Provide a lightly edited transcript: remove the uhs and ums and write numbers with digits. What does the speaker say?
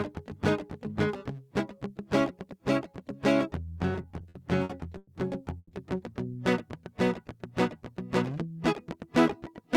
(no speech)